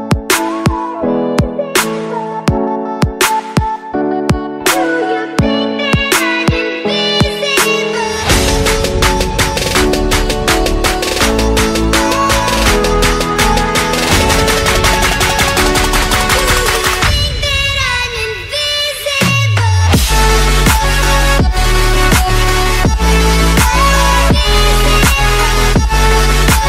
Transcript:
(no speech)